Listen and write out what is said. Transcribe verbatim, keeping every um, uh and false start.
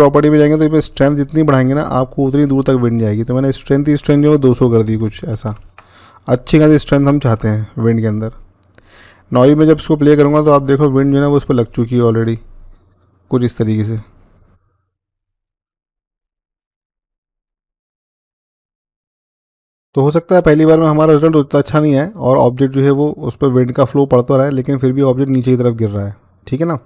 Property पे जाएंगे तो इसमें स्ट्रेंथ जितनी बढ़ाएंगे ना आपको उतनी दूर तक विंड जाएगी। तो मैंने स्ट्रेंथ ही स्ट्रेंथ जो है दो सौ कर दी, कुछ ऐसा अच्छी खासी स्ट्रेंथ हम चाहते हैं विंड के अंदर। नॉइज में जब इसको प्ले करूँगा तो आप देखो विंड जो है ना वो उस पर लग चुकी है ऑलरेडी, कुछ इस तरीके से। तो हो सकता है पहली बार में हमारा रिजल्ट उतना अच्छा नहीं है और ऑब्जेक्ट जो है वो उस पर विंड का फ्लो पड़ता रहा है, लेकिन फिर भी ऑब्जेक्ट नीचे की तरफ गिर रहा है, ठीक है ना।